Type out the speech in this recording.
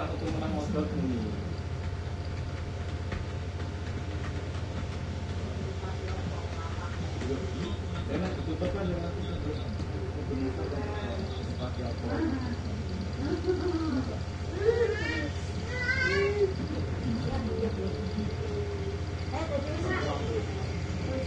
untuk menang ngobrol bumi. Jangan ditutup kan jangan ditutup. Pakai apa?